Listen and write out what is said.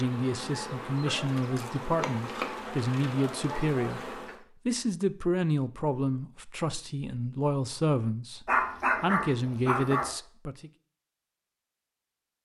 the Assistant Commissioner of his department, his immediate superior. This is the perennial problem of trusty and loyal servants. Anarchism gave it its particular